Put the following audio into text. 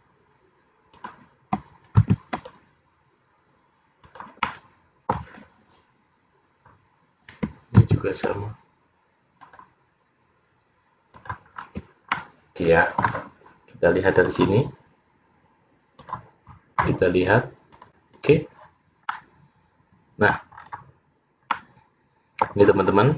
Ini juga sama. Oke ya, kita lihat dari sini. Kita lihat, oke. Nah, ini teman-teman,